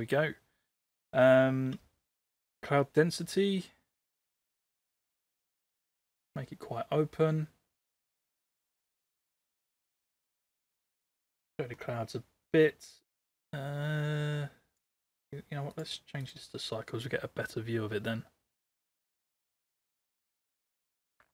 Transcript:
we go. Cloud density. Make it quite open. Show the clouds a bit. You know what? Let's change this to cycles. We get a better view of it then.